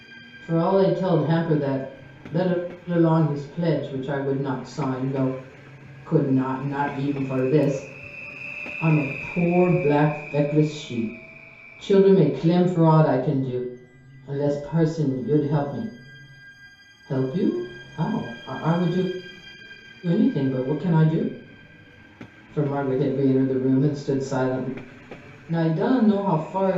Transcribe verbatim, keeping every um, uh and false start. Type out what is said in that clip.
For all I told Hamper that, let alone his pledge, which I would not sign, though could not, not even for this. I'm a poor, black, feckless sheep. Children may claim for aught I can do, unless, Parson, you'd help me. Help you? How? I, I would do anything, but what can I do? For Margaret had re-entered the room and stood silent. Now I don't know how far